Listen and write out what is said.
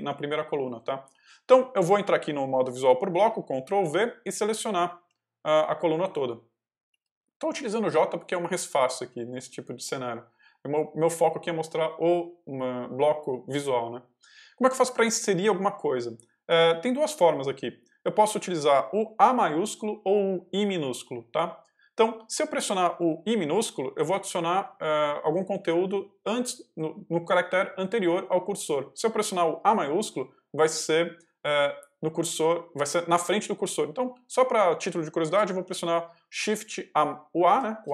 na primeira coluna, tá? Então eu vou entrar aqui no modo visual por bloco, Ctrl V, e selecionar a coluna toda. Estou utilizando o J porque é mais fácil aqui, nesse tipo de cenário. Meu foco aqui é mostrar o bloco visual, né? Como é que eu faço para inserir alguma coisa? Tem duas formas aqui. Eu posso utilizar o A maiúsculo ou o I minúsculo, tá? Então, se eu pressionar o I minúsculo, eu vou adicionar algum conteúdo antes, no caractere anterior ao cursor. Se eu pressionar o A maiúsculo, vai ser no cursor, vai ser na frente do cursor. Então, só para título de curiosidade, eu vou pressionar Shift o A, né?